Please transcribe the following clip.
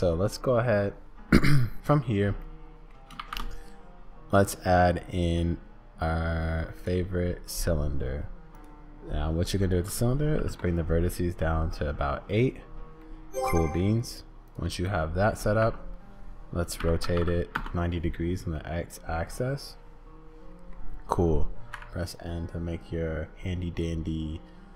So let's go ahead from here. Let's add in our favorite cylinder. Now what you're gonna do with the cylinder, let's bring the vertices down to about 8. Cool beans. Once you have that set up, let's rotate it 90 degrees on the x-axis. Cool. Press N to make your handy dandy